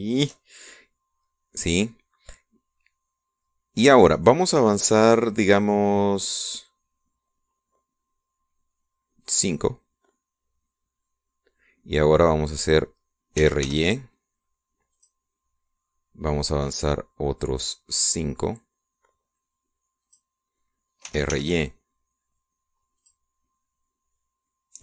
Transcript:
Sí. Y ahora, vamos a avanzar, digamos, 5. Y ahora vamos a hacer RY. Vamos a avanzar otros 5. RY.